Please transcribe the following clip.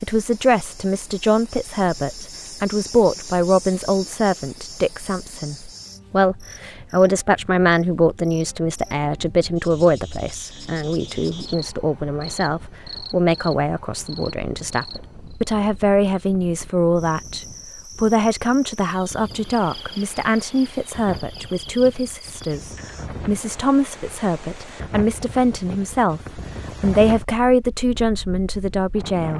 It was addressed to Mr. John Fitzherbert, and was bought by Robin's old servant, Dick Sampson. Well, I will dispatch my man who brought the news to Mr. Eyre to bid him to avoid the place, and we two, Mr. Alban and myself, will make our way across the border into Stafford. But I have very heavy news for all that. For there had come to the house after dark Mr. Anthony Fitzherbert with 2 of his sisters, Mrs. Thomas Fitzherbert and Mr. Fenton himself, and they have carried the 2 gentlemen to the Derby jail.